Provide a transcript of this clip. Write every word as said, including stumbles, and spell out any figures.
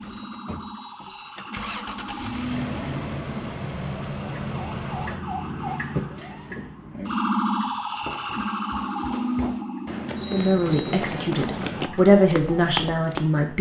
Summarily executed, whatever his nationality might be.